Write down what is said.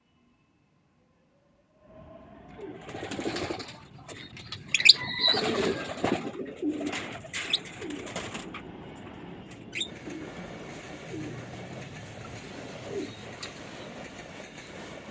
(no speech)